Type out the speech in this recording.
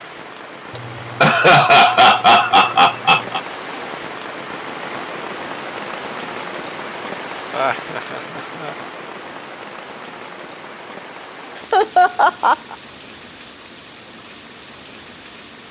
(no speech)